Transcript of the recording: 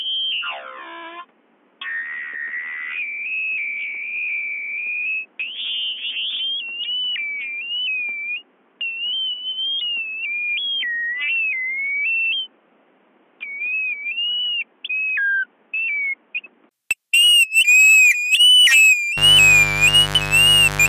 (no speech)